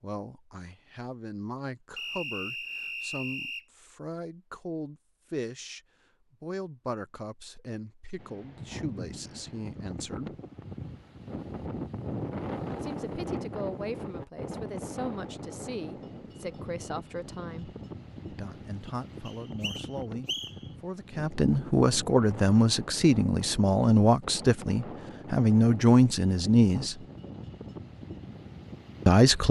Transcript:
Well, I have in my cupboard some fried cold fish, boiled buttercups, and pickled shoelaces, he answered. It seems a pity to go away from a place where there's so much to see, said Chris after a time. Dot and Tot followed more slowly, for the captain who escorted them was exceedingly small and walked stiffly, having no joints in his knees. Eyes closed.